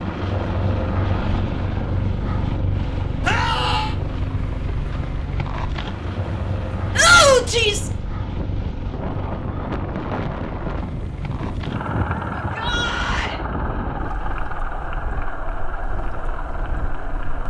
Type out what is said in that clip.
Oh, jeez!